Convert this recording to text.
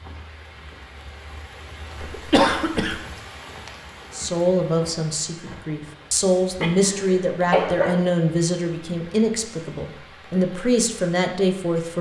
Soul above some secret grief. Souls, the mystery that wrapped their unknown visitor became inexplicable, and the priest from that day forth